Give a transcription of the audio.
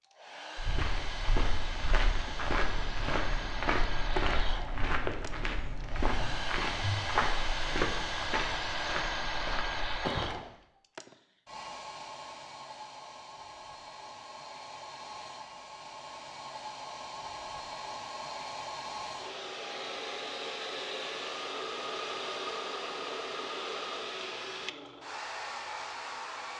(no speech)